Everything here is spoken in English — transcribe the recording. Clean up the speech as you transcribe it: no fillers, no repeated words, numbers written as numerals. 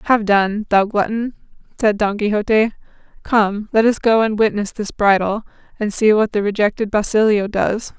"Have done, thou glutton," said Don Quixote. "Come, let us go and witness this bridal, and see what the rejected Basilio does."